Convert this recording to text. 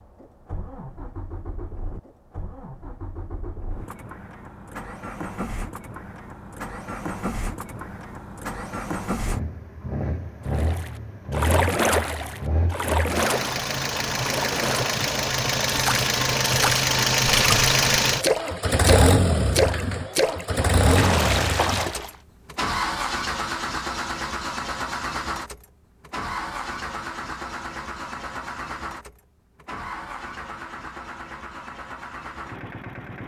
(no speech)